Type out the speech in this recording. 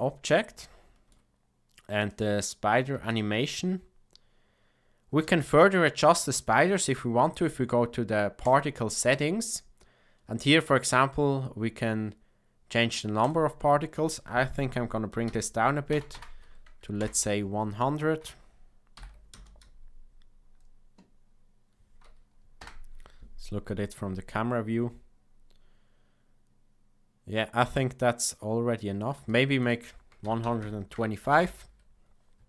object and the spider animation. We can further adjust the spiders if we want to, if we go to the particle settings. And here, for example, we can change the number of particles. I think I'm going to bring this down a bit to, let's say, 100. Let's look at it from the camera view. Yeah, I think that's already enough. Maybe make 125.